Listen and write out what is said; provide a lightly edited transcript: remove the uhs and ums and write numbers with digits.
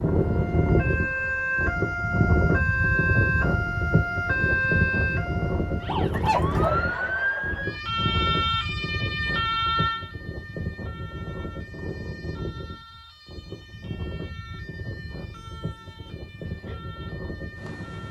(no speech)